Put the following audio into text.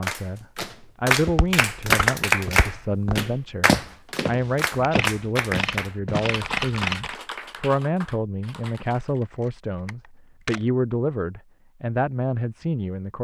said. I little ween to have met with you at this sudden adventure. I am right glad of your deliverance out of your dolorous imprisonment. For a man told me, in the castle of 4 stones, that ye were delivered, and that man had seen you in the court.